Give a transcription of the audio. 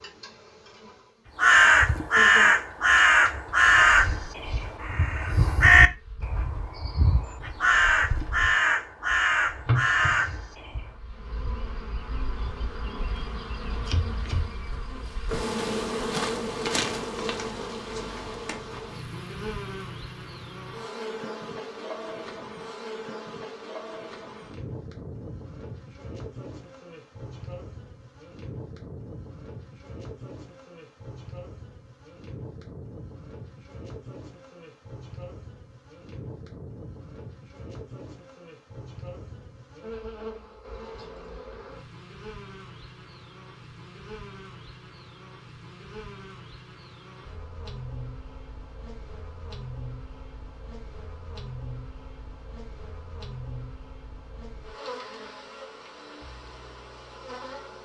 (no speech)